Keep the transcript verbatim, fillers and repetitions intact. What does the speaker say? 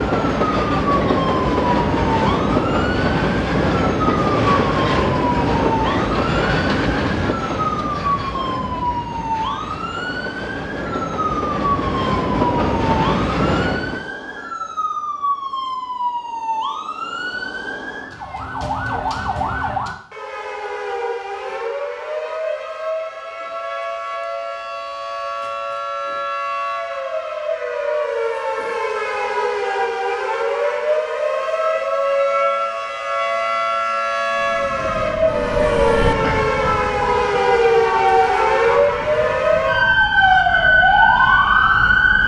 (no speech)